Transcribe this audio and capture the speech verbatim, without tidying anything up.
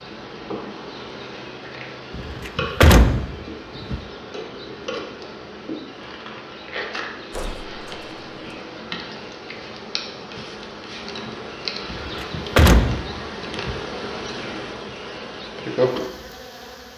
Go.